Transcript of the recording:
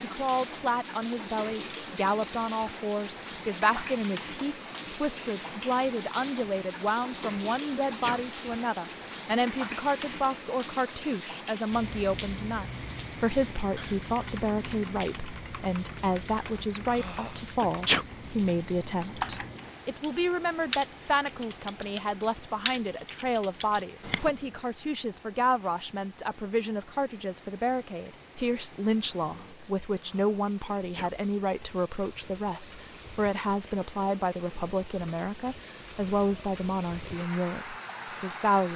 He crawled flat on his belly, galloped on all fours, his basket in his teeth, twisted, glided, undulated, wound from one dead body to another, and emptied the cartridge box or cartouche as a monkey opens a nut. For his part he thought the barricade ripe, and as that which is ripe ought to fall, he made the attempt. It will be remembered that Fannickel's company had left behind it a trail of bodies. 20 cartouches for Gavroche meant a provision of cartridges for the barricade. Fierce lynch law, with which no one party had any right to reproach the rest, for it has been applied by the Republic in America as well as by the monarchy in Europe, was valued